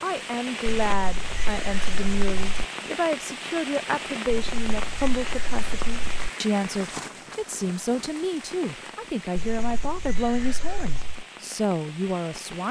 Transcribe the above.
I am glad, I answered demurely, that I have secured your approbation in that humble capacity. She answered, It seems so to me, too. I think I hear my father blowing his horn. So, you are a swine?